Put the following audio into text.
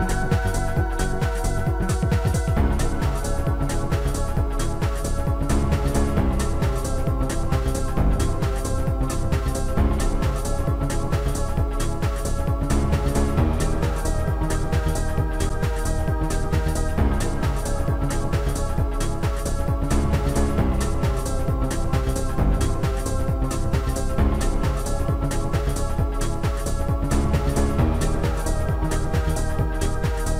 (no speech)